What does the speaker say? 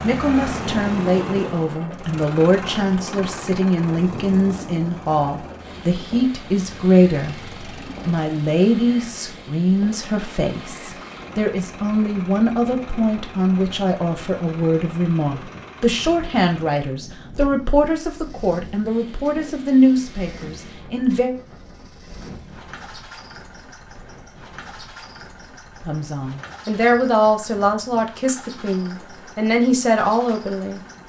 Michaelmas term lately over, and the Lord Chancellor sitting in Lincoln's Inn Hall. The heat is greater. My lady screens her face. There is only one other point on which I offer a word of remark. The shorthand writers, the reporters of the court, and the reporters of the newspapers comes on. And therewithal Sir Launcelot kissed the queen, and then he said all openly,